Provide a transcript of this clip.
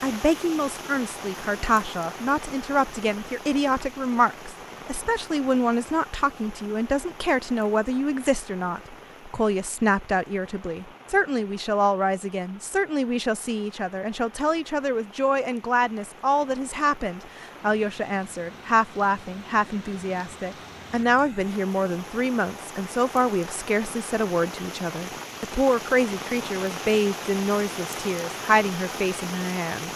I beg you most earnestly, Kartasha, not to interrupt again with your idiotic remarks, especially when one is not talking to you and doesn't care to know whether you exist or not, Kolya snapped out irritably. Certainly we shall all rise again. Certainly we shall see each other, and shall tell each other with joy and gladness all that has happened, Alyosha answered, half laughing, half enthusiastic. And now I've been here more than 3 months, and so far we have scarcely said a word to each other. The poor crazy creature was bathed in noiseless tears, hiding her face in her hands.